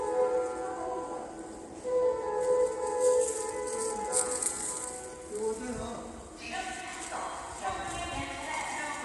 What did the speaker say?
(no speech)